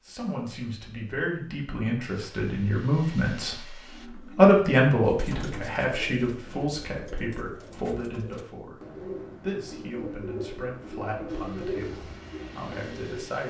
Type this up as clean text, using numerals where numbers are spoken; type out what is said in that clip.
Someone seems to be very deeply interested in your movements. Out of the envelope he took a half sheet of foolscap paper, folded into 4. This he opened and spread flat upon the table. I'll have to decide